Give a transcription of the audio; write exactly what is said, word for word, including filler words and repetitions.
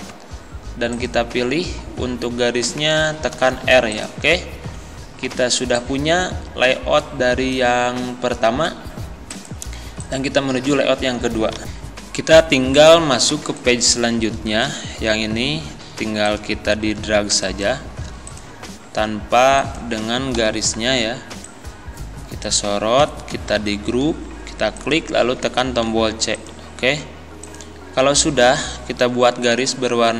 dan kita pilih untuk garisnya tekan R ya. Oke, kita sudah punya layout dari yang pertama dan kita menuju layout yang kedua. Kita tinggal masuk ke page selanjutnya. Yang ini tinggal kita di drag saja tanpa dengan garisnya ya. Kita sorot, kita di group, kita klik lalu tekan tombol C. Oke, kalau sudah kita buat garis berwarna